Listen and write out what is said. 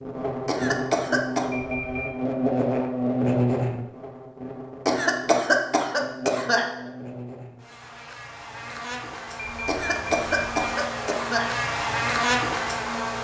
(no speech)